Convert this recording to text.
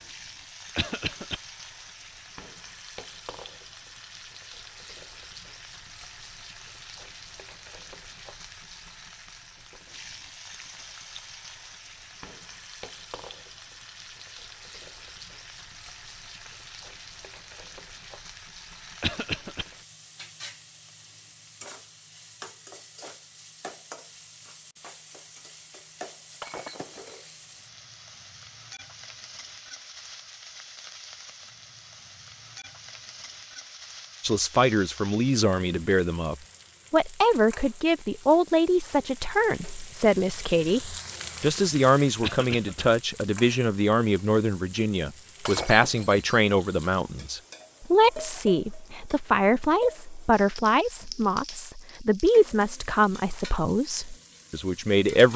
Fighters from Lee's army to bear them up. Whatever could give the old lady such a turn? Said Miss Katy. Just as the armies were coming into touch, a division of the Army of Northern Virginia was passing by train over the mountains. Let's see. The fireflies, butterflies, moths. The bees must come, I suppose. Which made every